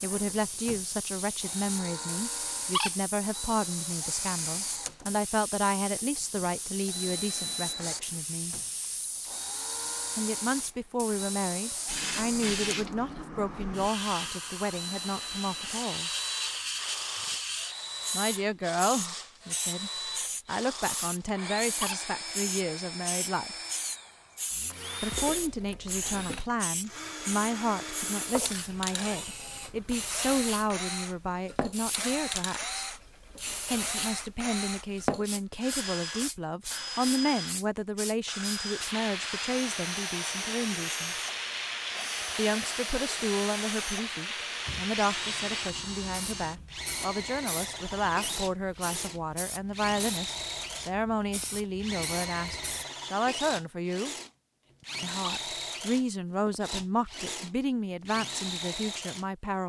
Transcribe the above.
It would have left you such a wretched memory of me, you could never have pardoned me the scandal, and I felt that I had at least the right to leave you a decent recollection of me. And yet months before we were married, I knew that it would not have broken your heart if the wedding had not come off at all. My dear girl, he said, I look back on 10 very satisfactory years of married life. But according to nature's eternal plan, my heart could not listen to my head. It beat so loud when you were by it could not hear, perhaps. Hence it must depend, in the case of women capable of deep love, on the men whether the relation into which marriage betrays them be decent or indecent. The youngster put a stool under her pretty feet, and the doctor set a cushion behind her back, while the journalist, with a laugh, poured her a glass of water, and the violinist ceremoniously leaned over and asked, "Shall I turn for you?" My heart, reason rose up and mocked it, bidding me advance into the future at my peril.